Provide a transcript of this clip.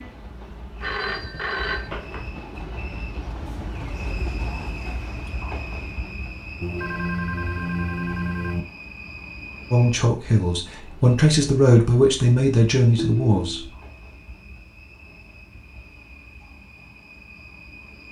Long chalk hills. One traces the road by which they made their journey to the wars.